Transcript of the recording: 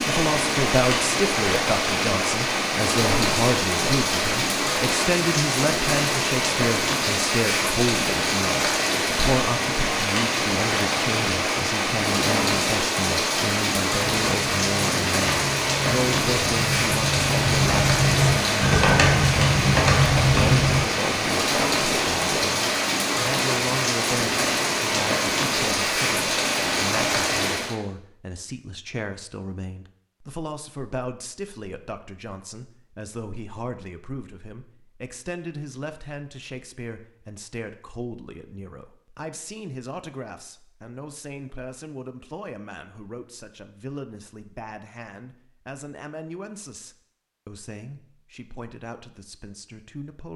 The philosopher bowed stiffly at Dr. Johnson, as though he hardly approved of him, extended his left hand to Shakespeare, and stared coldly at the man. The poor occupant reached the end of his chamber as he came down his destiny, only by bearing out more and more. Those working who want to hold their last and a seatless chair still remained. The philosopher bowed stiffly at Dr. Johnson, as though he hardly approved of him, extended his left hand to Shakespeare, and stared coldly at Nero. "I've seen his autographs, and no sane person would employ a man who wrote such a villainously bad hand as an amanuensis." So saying, she pointed out to the spinster 2 Napoleons.